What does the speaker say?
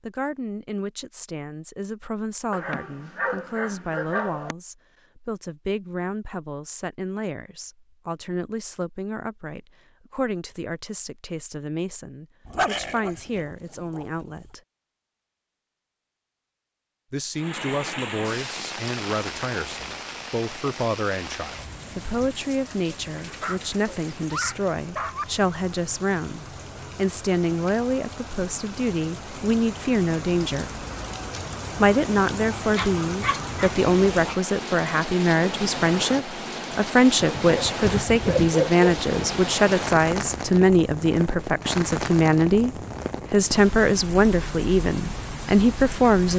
The garden in which it stands is a Provençal garden, enclosed by low walls, built of big round pebbles set in layers, alternately sloping or upright, according to the artistic taste of the mason, which finds here its only outlet. This seems to us laborious and rather tiresome, both for father and child. The poetry of nature, which nothing can destroy, shall hedge us round, and standing loyally at the post of duty, we need fear no danger. Might it not therefore be that the only requisite for a happy marriage was friendship? A friendship which, for the sake of these advantages, would shut its eyes to many of the imperfections of humanity? His temper is wonderfully even, and he performs